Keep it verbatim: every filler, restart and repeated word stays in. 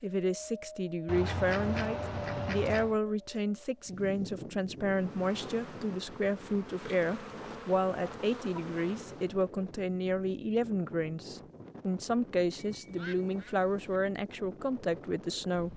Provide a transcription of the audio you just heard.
If it is sixty degrees Fahrenheit, the air will retain six grains of transparent moisture to the square foot of air, while at eighty degrees it will contain nearly eleven grains. In some cases, the blooming flowers were in actual contact with the snow.